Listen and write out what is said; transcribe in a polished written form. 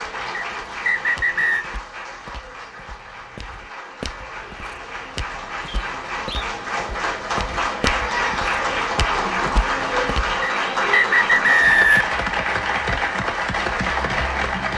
(no speech)